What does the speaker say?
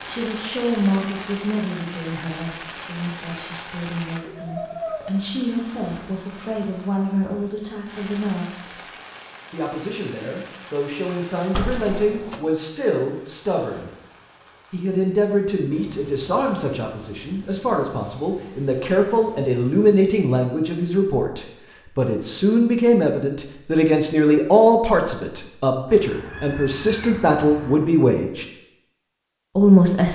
She was sure Margaret would never regain her lost strength as she stood in Milton, and she herself was afraid of one of her old attacks of the nerves. The opposition there, though showing signs of relenting, was still stubborn. He had endeavored to meet and disarm such opposition, as far as possible, in the careful and illuminating language of his report. But it soon became evident that against nearly all parts of it, a bitter and persistent battle would be waged. Almost